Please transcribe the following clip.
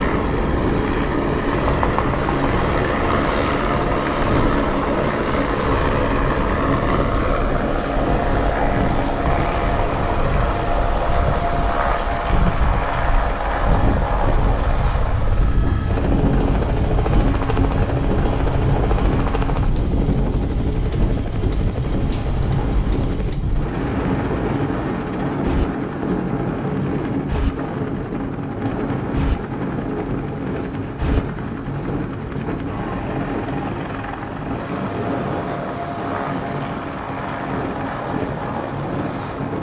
(no speech)